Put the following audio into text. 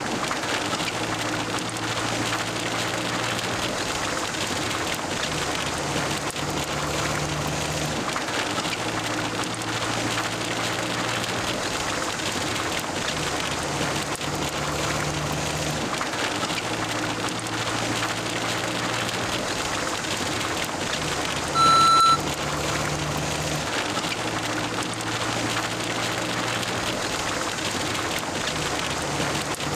(no speech)